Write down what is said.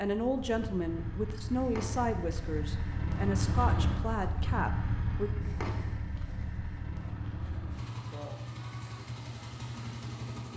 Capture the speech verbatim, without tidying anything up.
and an old gentleman with snowy side whiskers and a Scotch plaid cap were...